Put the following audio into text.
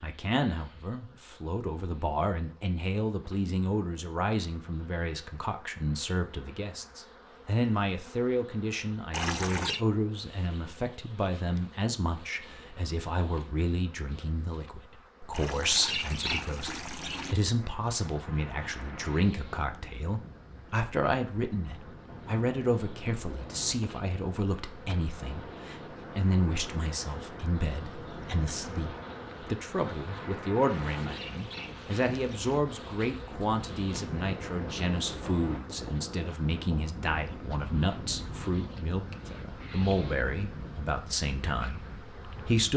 I can, however, float over the bar and inhale the pleasing odors arising from the various concoctions served to the guests. And in my ethereal condition, I enjoy the odors and am affected by them as much as if I were really drinking the liquid. Of course, answered the ghost. It is impossible for me to actually drink a cocktail. After I had written it, I read it over carefully to see if I had overlooked anything, and then wished myself in bed and asleep. The trouble with the ordinary man is that he absorbs great quantities of nitrogenous foods instead of making his diet one of nuts, fruit, milk, etc. The mulberry, about the same time. He stood